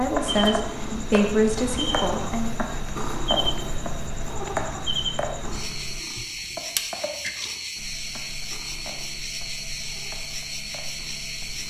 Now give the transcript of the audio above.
It says paper is deceitful.